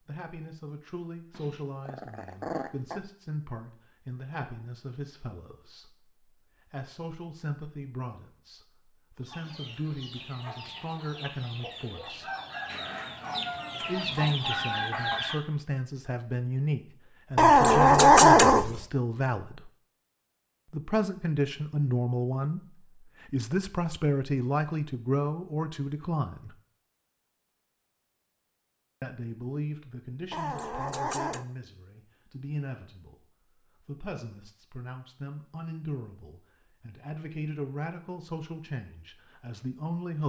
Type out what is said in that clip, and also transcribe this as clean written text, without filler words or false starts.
The happiness of a truly socialized man consists in part in the happiness of his fellows. As social sympathy broadens, the sense of duty becomes a stronger economic force. It is vain to say that the circumstances have been unique and that the general principle is still valid. The present condition a normal one? Is this prosperity likely to grow or to decline? That they believed the conditions of poverty and misery to be inevitable. The pessimists pronounced them unendurable and advocated a radical social change as the only hope